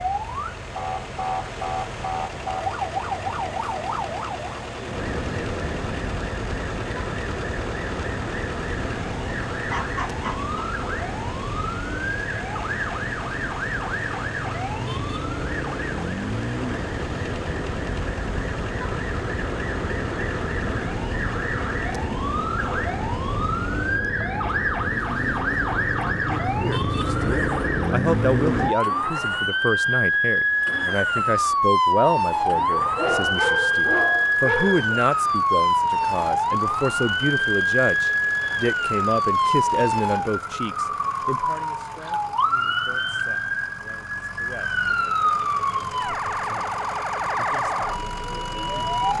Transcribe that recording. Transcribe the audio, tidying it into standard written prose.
I hope thou wilt be out of prison for the first night, Harry. And I think I spoke well, my poor boy, says Mr. Steele. For who would not speak well in such a cause, and before so beautiful a judge? Dick came up and kissed Esmond on both cheeks, imparting a strong between his burnt sack, while it was correct.